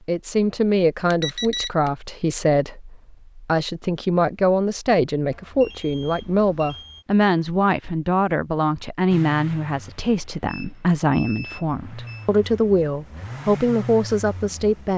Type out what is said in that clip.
"It seemed to me a kind of witchcraft," he said. "I should think you might go on the stage and make a fortune, like Melba." "A man's wife and daughter belong to any man who has a taste to them, as I am informed." To the wheel, helping the horses up the steep bank.